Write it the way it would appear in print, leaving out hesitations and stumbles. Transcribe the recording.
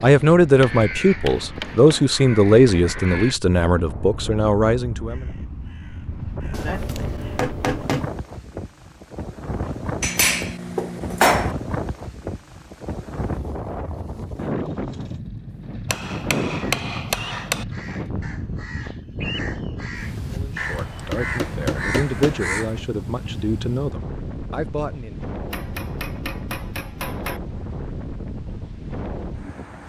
I have noted that of my pupils, those who seemed the laziest and the least enamored of books are now rising to eminence. Dark and fair, and individually I should have much ado to know them. I've bought an